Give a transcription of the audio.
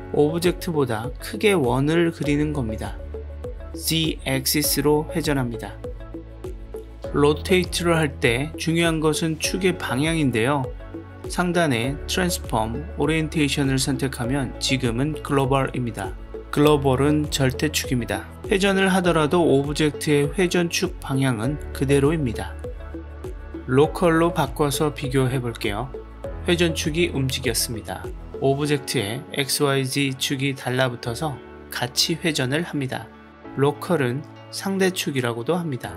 오브젝트보다 크게 원을 그리는 겁니다. Z-axis로 회전합니다. 로테이트를 할 때 중요한 것은 축의 방향인데요. 상단에 트랜스폼, 오리엔테이션을 선택하면 지금은 글로벌입니다. 글로벌은 절대축입니다. 회전을 하더라도 오브젝트의 회전축 방향은 그대로입니다. 로컬로 바꿔서 비교해 볼게요. 회전축이 움직였습니다. 오브젝트의 XYZ 축이 달라붙어서 같이 회전을 합니다. 로컬은 상대축이라고도 합니다.